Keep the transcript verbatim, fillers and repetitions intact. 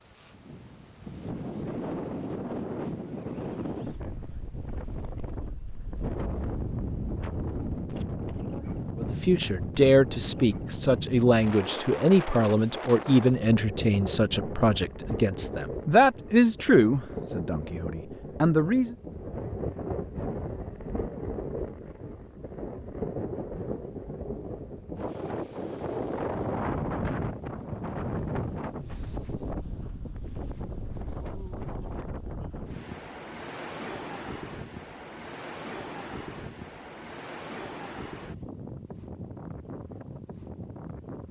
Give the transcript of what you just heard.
Will the future dare to speak such a language to any parliament or even entertain such a project against them? That is true, said Don Quixote, and the reason...